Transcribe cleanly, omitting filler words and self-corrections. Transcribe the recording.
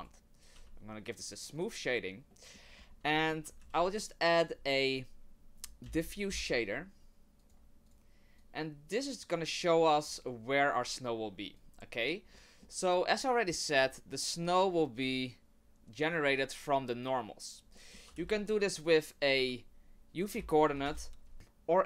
I'm gonna give this a smooth shading, and I'll just add a diffuse shader, and this is gonna show us where our snow will be. Okay, so as I already said, the snow will be generated from the normals. You can do this with a UV coordinate or